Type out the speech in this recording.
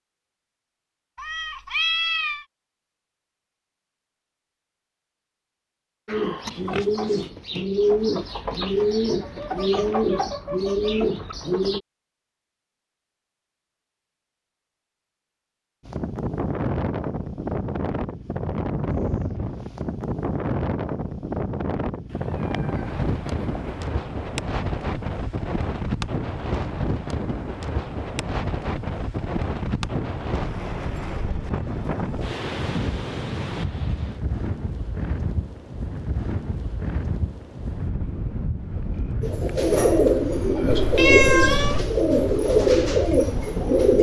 (no speech)